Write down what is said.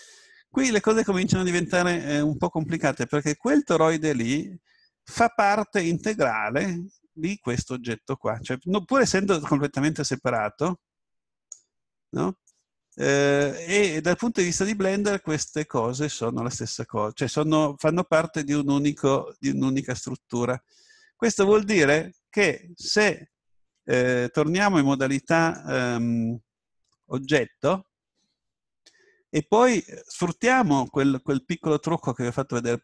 Qui le cose cominciano a diventare un po' complicate, perché quel toroide lì fa parte integrale di questo oggetto qua. Cioè, pur essendo completamente separato, no? E dal punto di vista di Blender queste cose sono la stessa cosa, cioè fanno parte di un'unica struttura. Questo vuol dire che se torniamo in modalità oggetto e poi sfruttiamo quel piccolo trucco che vi ho fatto vedere